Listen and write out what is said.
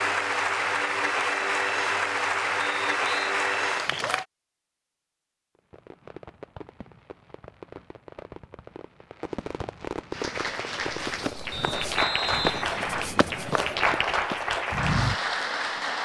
(no speech)